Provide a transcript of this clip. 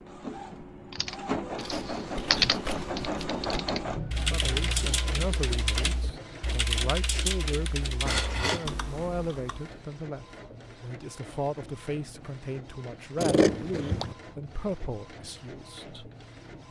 Another remote for the right shoulder being larger and more elevated than the left. It is the thought of the face to contain too much red and blue when purple is used.